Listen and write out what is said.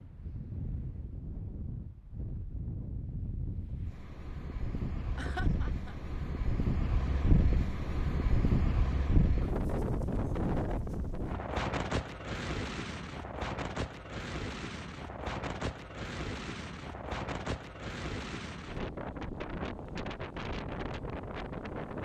(no speech)